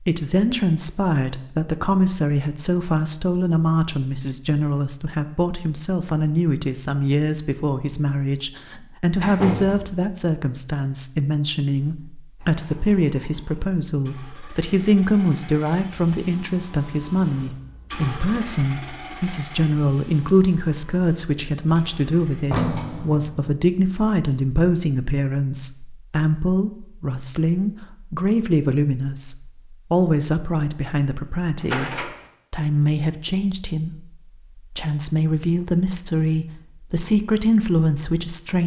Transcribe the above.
It then transpired that the commissary had so far stolen a march on Mrs. General as to have bought himself an annuity some years before his marriage, and to have reserved that circumstance in mentioning, at the period of his proposal, that his income was derived from the interest of his money. In person, Mrs. General, including her skirts which had much to do with it, was of a dignified and imposing appearance, ample, rustling, gravely voluminous, always upright behind the proprieties. Time may have changed him. Chance may reveal the mystery, the secret influence which strained